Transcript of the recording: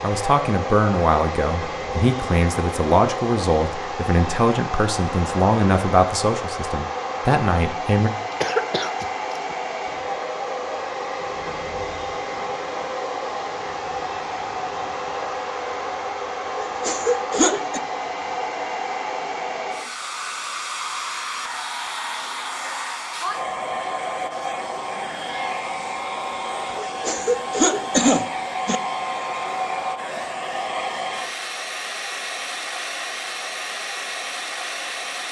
I was talking to Byrne a while ago, and he claims that it's a logical result if an intelligent person thinks long enough about the social system. That night,